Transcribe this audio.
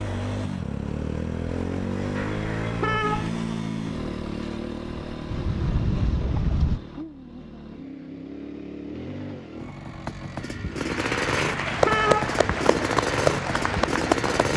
(no speech)